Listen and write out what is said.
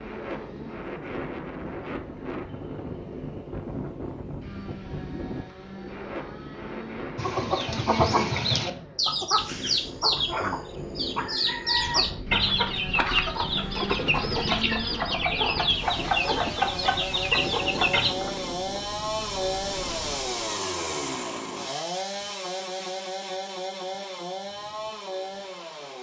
(no speech)